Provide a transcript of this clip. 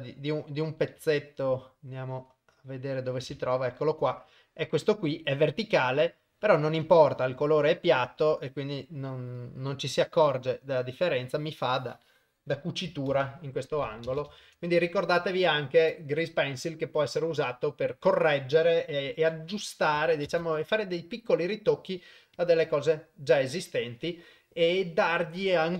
di un pezzetto, andiamo a vedere dove si trova, eccolo qua, è questo qui, è verticale, però non importa, il colore è piatto e quindi non ci si accorge della differenza, mi fa da cucitura in questo angolo. Quindi ricordatevi anche Grease Pencil, che può essere usato per correggere e aggiustare, diciamo, e fare dei piccoli ritocchi a delle cose già esistenti e dargli